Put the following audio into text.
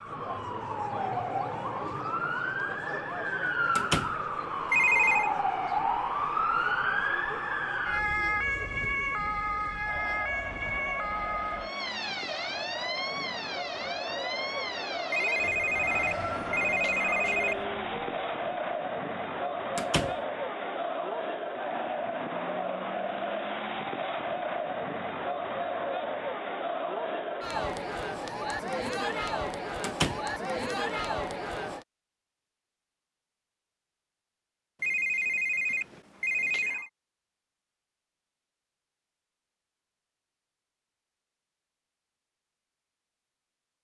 (no speech)